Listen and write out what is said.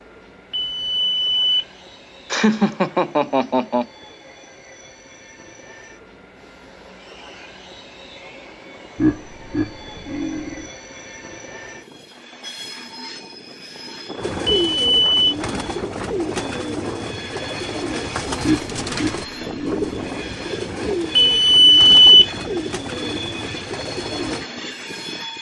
(no speech)